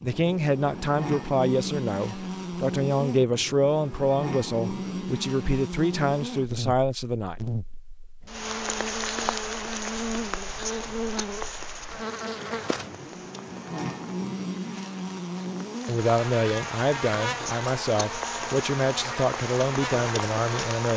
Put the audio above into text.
The king had not time to reply yes or no. D'Artagnan gave a shrill and prolonged whistle, which he repeated 3 times through the silence of the night. And without a million, I have done, I myself, what your majesty thought could alone be done with an army and a million.